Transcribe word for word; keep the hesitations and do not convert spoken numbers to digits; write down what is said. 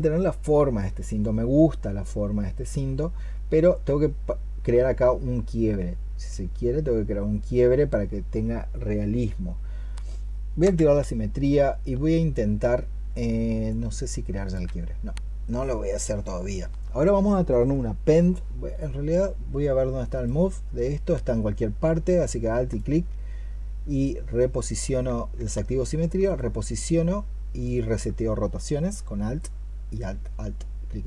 tener la forma de este cinto, me gusta la forma de este cinto, pero tengo que crear acá un quiebre. Si se quiere, tengo que crear un quiebre para que tenga realismo. Voy a activar la simetría y voy a intentar, eh, no sé si crear ya el quiebre. No, no lo voy a hacer todavía. Ahora vamos a traernos una append. En realidad voy a ver dónde está el move de esto. Está en cualquier parte, así que alt y clic y reposiciono, desactivo simetría, reposiciono y reseteo rotaciones con alt y alt, alt, clic.